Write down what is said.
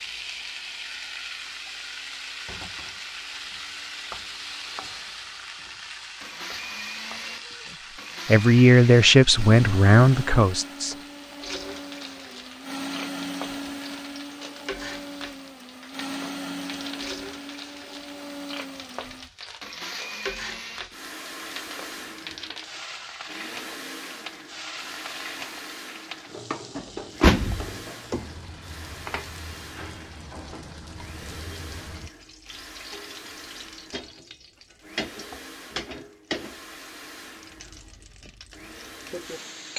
Every year their ships went round the coasts.